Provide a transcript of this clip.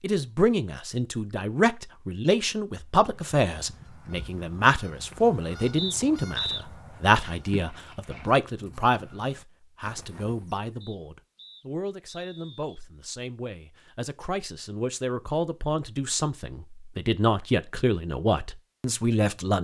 It is bringing us into direct relation with public affairs, making them matter as formerly they didn't seem to matter. That idea of the bright little private life has to go by the board. The world excited them both in the same way, as a crisis in which they were called upon to do something. They did not yet clearly know what. Since we left London,